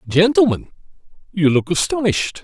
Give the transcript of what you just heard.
Gentlemen, you look astonished.